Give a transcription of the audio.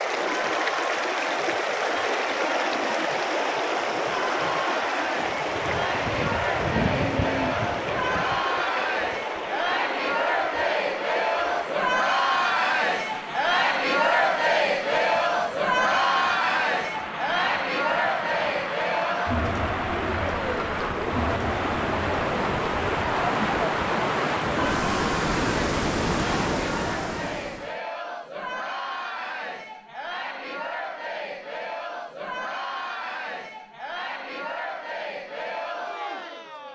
(no speech)